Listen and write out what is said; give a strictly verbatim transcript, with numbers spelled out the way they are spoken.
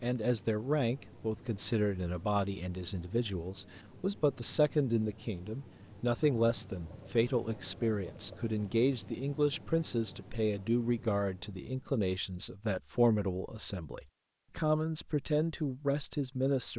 and as their rank, both considered in a body and as individuals, was but the second in the kingdom, nothing less than fatal experience could engage the English princes to pay a due regard to the inclinations of that formidable assembly. The Commons pretend to wrest his ministers